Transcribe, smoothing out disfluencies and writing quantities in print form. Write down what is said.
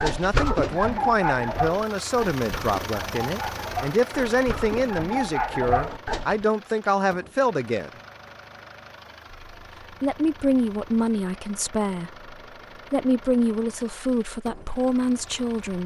There's nothing but one quinine pill and a soda mint drop left in it, and if there's anything in the music cure, I don't think I'll have it filled again. Let me bring you what money I can spare. Let me bring you a little food for that poor man's children.